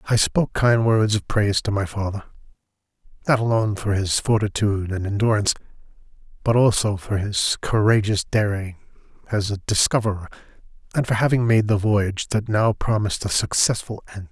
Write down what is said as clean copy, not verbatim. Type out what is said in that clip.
I spoke kind words of praise to my father, not alone for his fortitude and endurance, but also for his courageous daring as a discoverer, and for having made the voyage that now promised a successful end.